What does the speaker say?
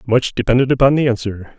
Much depended upon the answer.